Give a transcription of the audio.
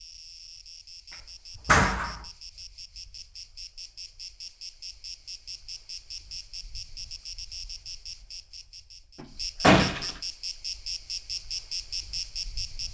(no speech)